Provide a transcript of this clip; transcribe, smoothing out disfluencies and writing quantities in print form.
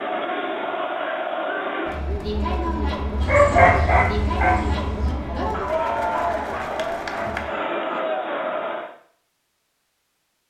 (no speech)